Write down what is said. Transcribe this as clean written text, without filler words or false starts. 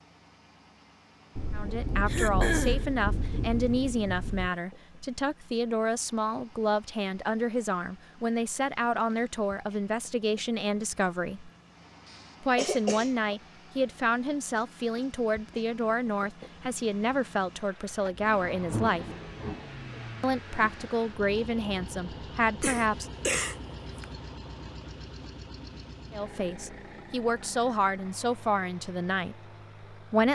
Found it, after all, safe enough and an easy enough matter to tuck Theodora's small, gloved hand under his arm when they set out on their tour of investigation and discovery. Twice in one night, he had found himself feeling toward Theodora North as he had never felt toward Priscilla Gower in his life. Silent, practical, grave, and handsome, had perhaps pale face. He worked so hard and so far into the night.